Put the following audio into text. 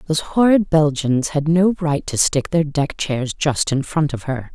Those horrid Belgians had no right to stick their deck chairs just in front of her.